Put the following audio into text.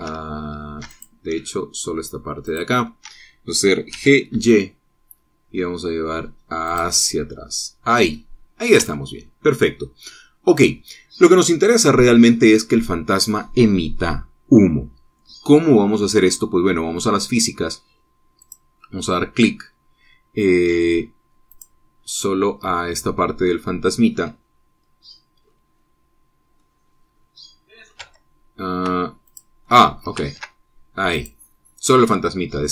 de hecho, solo esta parte de acá. Vamos a hacer GY y vamos a llevar hacia atrás. Ahí estamos bien. Perfecto. Ok, lo que nos interesa realmente es que el fantasma emita humo. ¿Cómo vamos a hacer esto? Pues bueno, vamos a las físicas. Vamos a dar clic solo a esta parte del fantasmita. Ok. Ahí. Solo el fantasmita.